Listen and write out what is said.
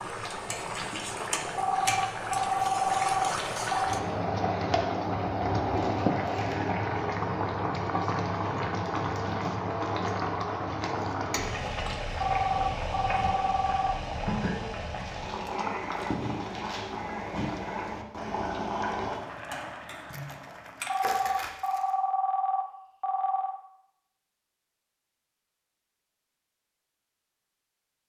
(no speech)